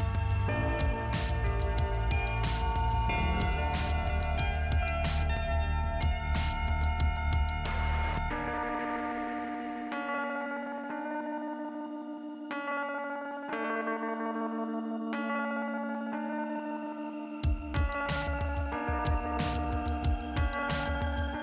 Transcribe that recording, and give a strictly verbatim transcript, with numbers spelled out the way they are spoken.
(no speech)